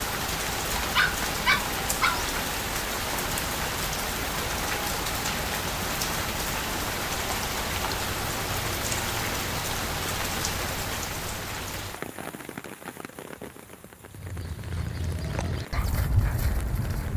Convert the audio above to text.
(no speech)